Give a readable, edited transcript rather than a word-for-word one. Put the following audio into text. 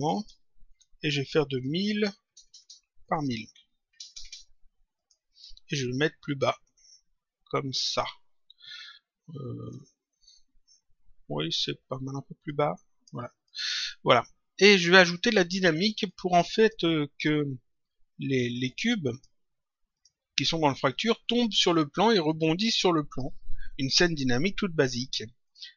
et je vais faire de 1000 par 1000. Et je vais le mettre plus bas, comme ça. Oui, c'est pas mal, un peu plus bas. Voilà. Voilà. Et je vais ajouter la dynamique pour en fait que les cubes qui sont dans le fracture tombent sur le plan et rebondissent sur le plan. Une scène dynamique toute basique.